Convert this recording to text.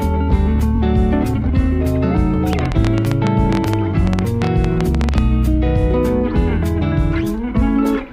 (no speech)